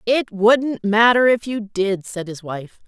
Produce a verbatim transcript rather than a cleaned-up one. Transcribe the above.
"It wouldn't matter if you did," said his wife.